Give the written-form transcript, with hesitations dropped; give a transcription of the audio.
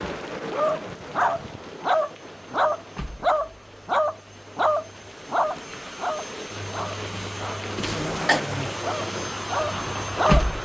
(no speech)